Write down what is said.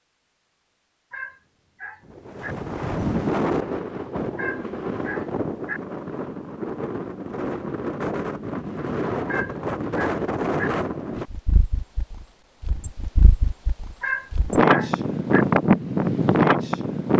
Yes, yes.